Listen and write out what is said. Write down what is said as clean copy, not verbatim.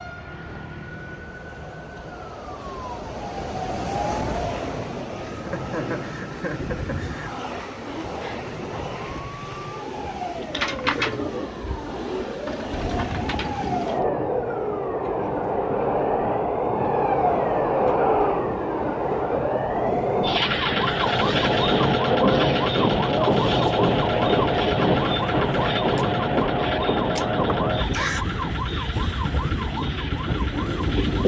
(no speech)